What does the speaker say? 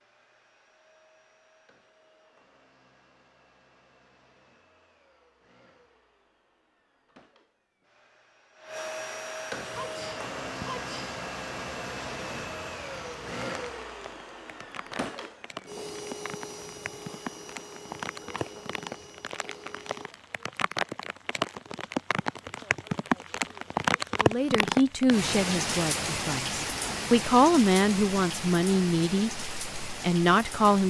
Later he too shed his blood for Christ. We call a man who wants money needy, and not call him